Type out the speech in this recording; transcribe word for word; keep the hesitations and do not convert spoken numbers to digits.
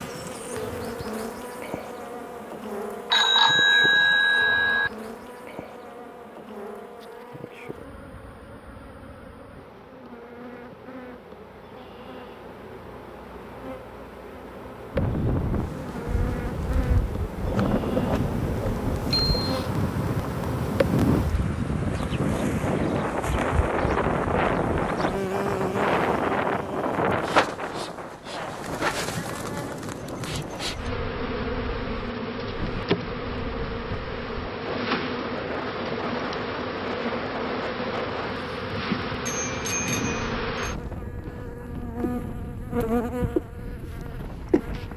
(no speech)